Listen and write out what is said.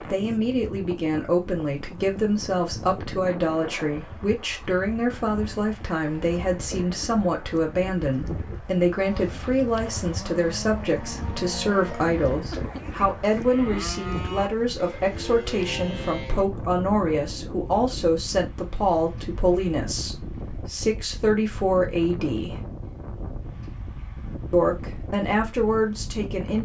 They immediately began openly to give themselves up to idolatry, which, during their father's lifetime, they had seemed somewhat to abandon, and they granted free license to their subjects to serve idols. How Edwin received letters of exhortation from Pope Honorius, who also sent the pall to Paulinus. 634 A.D. York, and afterwards taken into